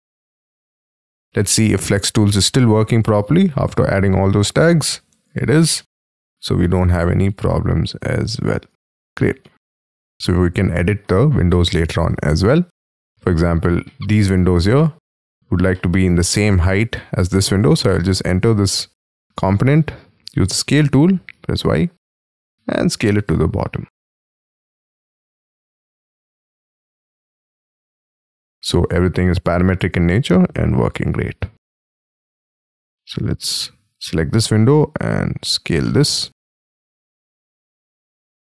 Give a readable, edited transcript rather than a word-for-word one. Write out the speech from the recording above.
Let's see if Flex Tools is still working properly after adding all those tags. It is. So we don't have any problems as well. Great. So we can edit the windows later on as well. For example, these windows here would like to be in the same height as this window. So I'll just enter this component, use the scale tool, press Y, and scale it to the bottom. So everything is parametric in nature and working great. So let's select this window and scale this.